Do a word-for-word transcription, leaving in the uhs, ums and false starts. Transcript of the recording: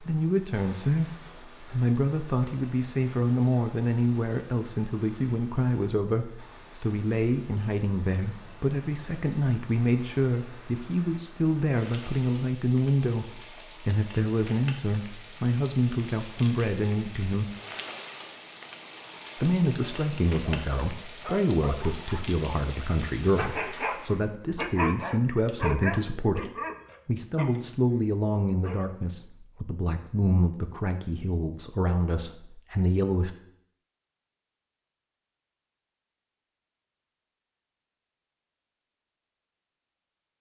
"Then you return, sir? My brother thought he would be safer on the moor than anywhere else until the hue and cry was over. So we lay in hiding there. But every second night we made sure if he was still there by putting a light in the window. And if there was an answer, my husband took out some bread and ate to him." The man is a striking-looking fellow, very well equipped to steal the heart of a country girl, so that this theory seemed to have something to support it. We stumbled slowly along in the darkness, with the black loom of the craggy hills around us, and the yellowish